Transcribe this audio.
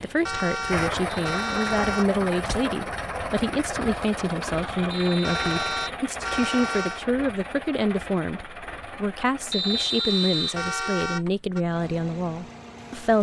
The first heart through which he came was that of a middle-aged lady, but he instantly fancied himself in the room of the Institution for the Cure of the Crooked and Deformed, where casts of misshapen limbs are displayed in naked reality on the wall. Fell